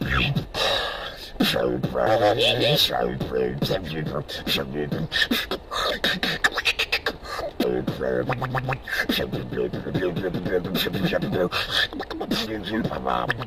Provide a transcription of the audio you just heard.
(no speech)